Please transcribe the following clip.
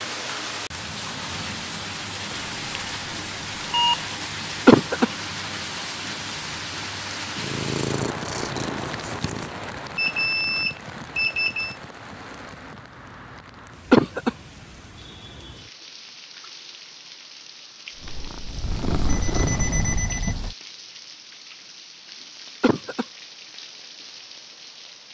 (no speech)